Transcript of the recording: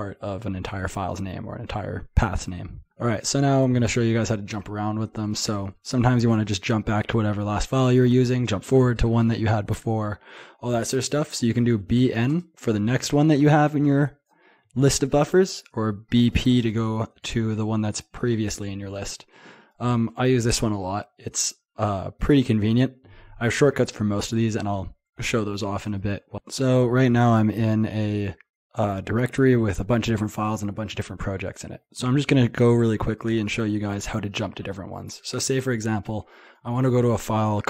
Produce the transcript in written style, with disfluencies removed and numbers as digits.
part of an entire file's name or an entire path's name. All right, so now I'm going to show you guys how to jump around with them. So sometimes you want to just jump back to whatever last file you were using, jump forward to one that you had before, all that sort of stuff. So you can do BN for the next one that you have in your list of buffers, or BP to go to the one that's previously in your list. I use this one a lot. It's pretty convenient. I have shortcuts for most of these, and I'll show those off in a bit. So right now I'm in a directory with a bunch of different files and a bunch of different projects in it. So I'm just going to go really quickly and show you guys how to jump to different ones. So say, for example, I want to go to a file